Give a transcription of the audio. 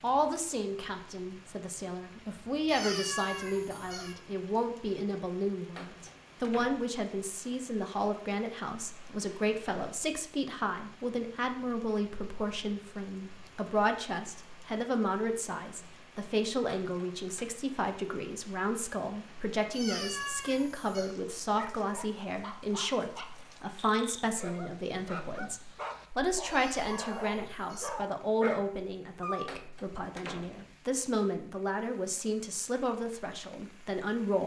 "All the same, Captain," said the sailor, "if we ever decide to leave the island, it won't be in a balloon, will it?" The one which had been seized in the hall of Granite House was a great fellow, 6 feet high, with an admirably proportioned frame, a broad chest, head of a moderate size, a facial angle reaching 65 degrees, round skull, projecting nose, skin covered with soft glossy hair, in short, a fine specimen of the anthropoids. "Let us try to enter Granite House by the old opening at the lake," replied the engineer. This moment the ladder was seen to slip over the threshold, then unroll